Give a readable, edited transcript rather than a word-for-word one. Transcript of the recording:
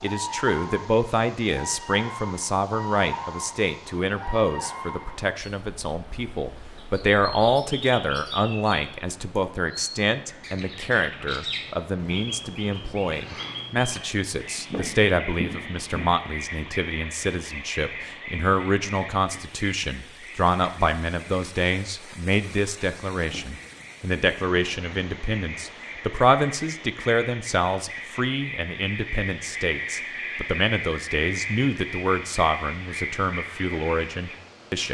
It is true that both ideas spring from the sovereign right of a state to interpose for the protection of its own people, but they are altogether unlike as to both their extent and the character of the means to be employed. Massachusetts, the state, I believe, of Mr. Motley's nativity and citizenship, in her original constitution, drawn up by men of those days, made this declaration. In the Declaration of Independence, the provinces declare themselves free and independent states, but the men of those days knew that the word sovereign was a term of feudal origin